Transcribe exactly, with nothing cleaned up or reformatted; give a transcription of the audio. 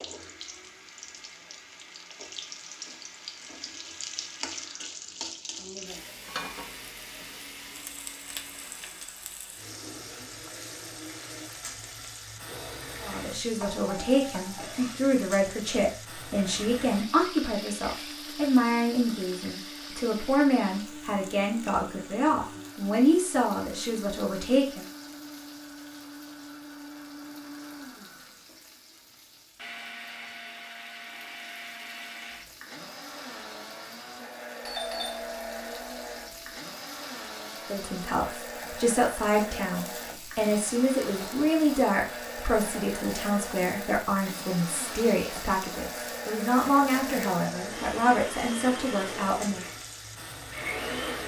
She was about to overtake him and threw the red kerchief. Then she again occupied herself, admiring and gazing, till the poor man had again got a good way off. And when he saw that she was about to overtake him, thirteenth house, just outside town, and as soon as it was really dark, proceeded to the town square, their arms full of mysterious packages. It was not long after, however, that Robert set himself to work out and